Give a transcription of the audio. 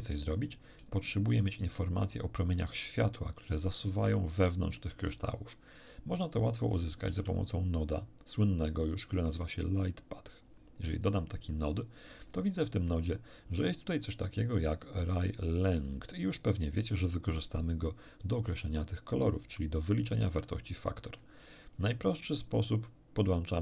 coś zrobić, potrzebuje mieć informacje o promieniach światła, które zasuwają wewnątrz tych kryształów. Można to łatwo uzyskać za pomocą noda, słynnego już, który nazywa się Light Path. Jeżeli dodam taki nod, to widzę w tym nodzie, że jest tutaj coś takiego jak Ray Length i już pewnie wiecie, że wykorzystamy go do określenia tych kolorów, czyli do wyliczenia wartości faktor. Najprostszy sposób, podłączamy